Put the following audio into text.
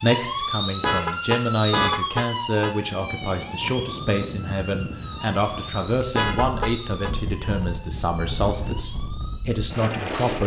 Next, coming from Gemini into Cancer, which occupies the shortest space in heaven, and after traversing 1/8 of it, he determines the summer solstice. It is not improper